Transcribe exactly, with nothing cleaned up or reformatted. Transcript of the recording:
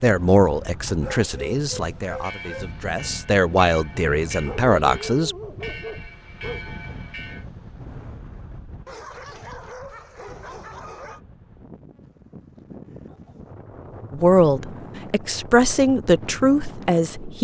Their moral eccentricities, like their oddities of dress, their wild theories and paradoxes, world, expressing the truth as he